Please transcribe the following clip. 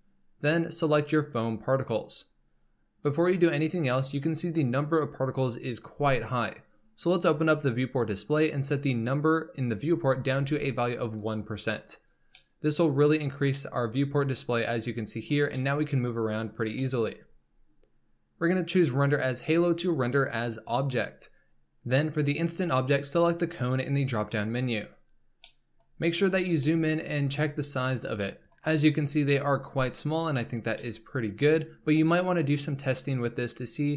Then select your foam particles. Before you do anything else, you can see the number of particles is quite high. So let's open up the viewport display and set the number in the viewport down to a value of 1%. This will really increase our viewport display, as you can see here, and now we can move around pretty easily. We're going to choose render as halo to render as object. Then for the instant object, select the cone in the drop-down menu. Make sure that you zoom in and check the size of it. As you can see, they are quite small, and I think that is pretty good, but you might want to do some testing with this to see